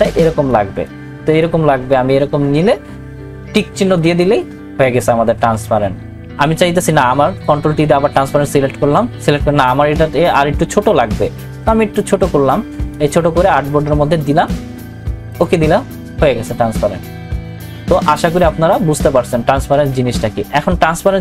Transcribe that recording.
তাই এরকম লাগবে। তো এরকম লাগবে, আমি এরকম নিলে টিক চিহ্ন দিয়ে দিলেই হয়ে গেছে আমাদের ট্রান্সপারেন্ট। আমি চাইতেছি না, আমার কন্ট্রোল টি দিয়ে আবার ট্রান্সপারেন্ট সিলেক্ট করলাম, সিলেক্ট করে না আমার এটা আর একটু ছোট লাগবে, তো আমি একটু ছোট করলাম, এই ছোট করে আর্টবোর্ডের মধ্যে দিলাম, ওকে দিলাম, হয়ে গেছে ট্রান্সপারেন্ট। তো আশা করি আপনারা বুঝতে পারছেন ট্রান্সপারেন্ট জিনিসটা কি। এখন ট্রান্সপারেন্ট